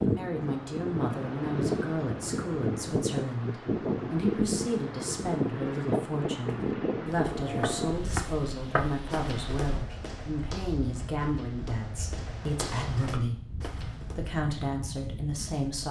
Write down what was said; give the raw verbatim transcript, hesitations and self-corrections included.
He married my dear mother when I was a girl at school in Switzerland, and he proceeded to spend her little fortune, left at her sole disposal by my father's will, in paying his gambling debts. It's admirably, the Count had answered in the same soft